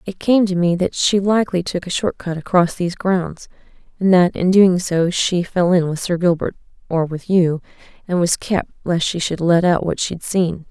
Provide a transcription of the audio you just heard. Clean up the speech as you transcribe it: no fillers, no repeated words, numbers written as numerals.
It came to me that she likely took a shortcut across these grounds, and that in doing so she fell in with Sir Gilbert, or with you, and was kept lest she should let out what she'd seen.